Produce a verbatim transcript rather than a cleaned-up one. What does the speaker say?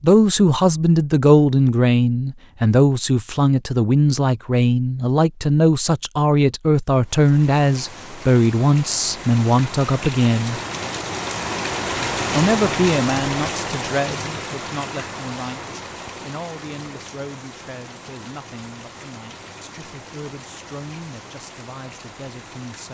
Those who husbanded the golden grain, and those who flung it to the winds like rain, alike to no such aureate earth are turned as, buried once, men want dug up again. Oh, never fear, man, not to dread what's not left and right. In all the endless road you tread, there's nothing but the night. Strip of herb and strown that just divides the desert from the